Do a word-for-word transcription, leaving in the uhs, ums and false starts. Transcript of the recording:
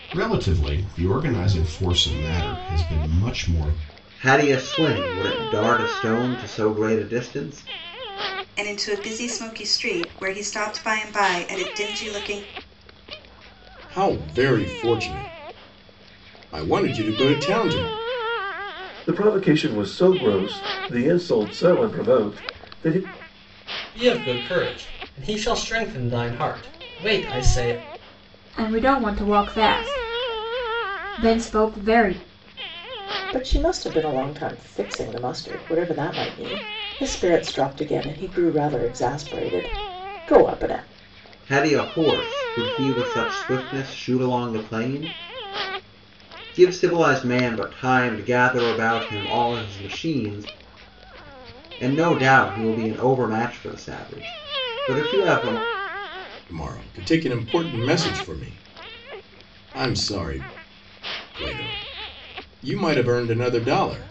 Relatively, the organizing force of matter has been much more... How do you swing? Would it dart a stone to so great a distance? And into a busy, smoky street, where he stopped by and by at a dingy-looking... How very fortunate. I wanted you to go to town tonight. The provocation was so gross, the insult so unprovoked, that he... Be of good courage, and he shall strengthen thine heart. Wait, I say. And we don't want to walk fast. Ben spoke very... But she must have been a long time fixing the mustard, whatever that might mean. His spirits dropped again, and he grew rather exasperated. Go up, Annette. Had he a horse, could he with such swiftness shoot along the plain? Give civilized man but time to gather about him all his machines, and no doubt he will be an overmatch for the savage. But if you have him... Tomorrow, to take an important message for me. I'm sorry, Plato. You might have earned another dollar,